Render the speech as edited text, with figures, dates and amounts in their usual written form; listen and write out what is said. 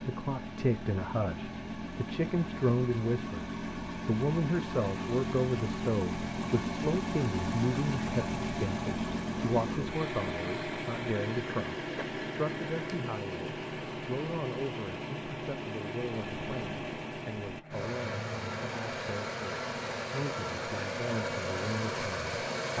The clock ticked in a hush. The chickens droned and whispered. The woman herself worked over the stove, with slow fingers moving the pepper gently. He walked his horse onward, not daring to trot, struck the dusty highway, rode on over an imperceptible roll of the plain, and was alone on the endless bare earth, winking to advance in the rainy time.